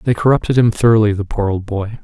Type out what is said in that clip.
They corrupted him thoroughly, the poor old boy.